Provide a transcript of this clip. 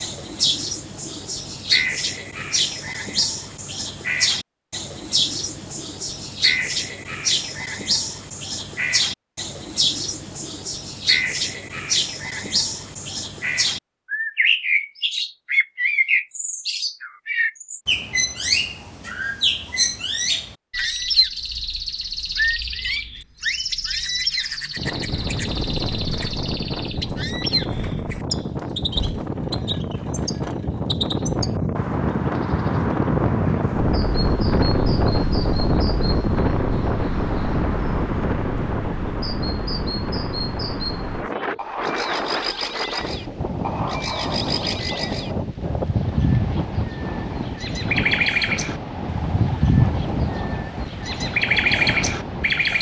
(no speech)